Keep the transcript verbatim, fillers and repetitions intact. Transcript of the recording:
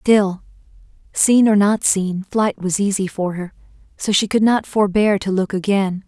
Dill. Seen or not seen, flight was easy for her, so she could not forbear to look again.